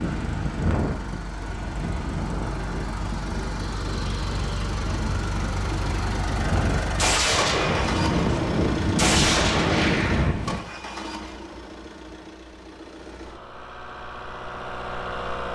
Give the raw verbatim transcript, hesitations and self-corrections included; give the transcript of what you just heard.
(no speech)